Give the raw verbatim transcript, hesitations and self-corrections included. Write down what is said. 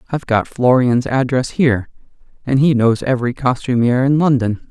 I've got Florian's address here, and he knows every costumier in London.